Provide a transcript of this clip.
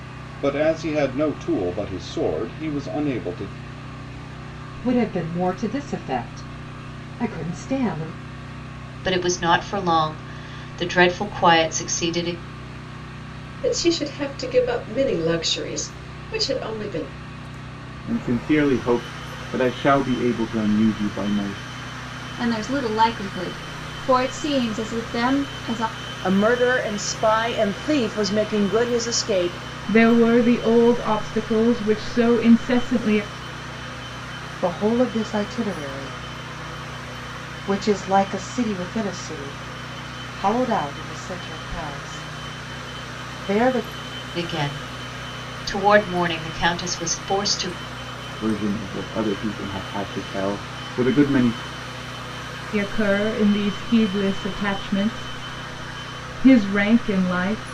But as he had no tool but his sword, he was unable to... Would have been more to this effect. I couldn't stand them. But it was not for long. The dreadful quiet succeeded. That she should have to give up many luxuries, which had only been... And sincerely hope that I shall be able to amuse you by night. And there's little likelihood, for it seems as if them as a murderer and spy and thief was making good his escape. There were the old obstacles which so incessantly... The whole of this itinerary, which is like a city within a city, hollowed out in the center of Paris. There the... Again. Toward morning, the Countess was forced to... Version of what other people have had to tell, with a good many... occur in these heedless attachments. His rank in life,